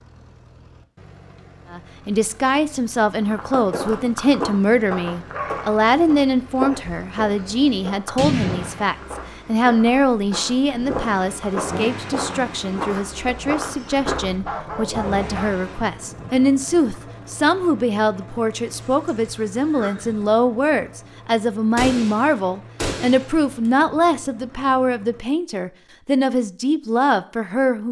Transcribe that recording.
and disguised himself in her clothes with intent to murder me. Aladdin then informed her how the genie had told him these facts, and how narrowly she and the palace had escaped destruction through his treacherous suggestion, which had led to her request. And in sooth, some who beheld the portrait spoke of its resemblance in low words, as of a mighty marvel, and a proof not less of the power of the painter than of his deep love for her whom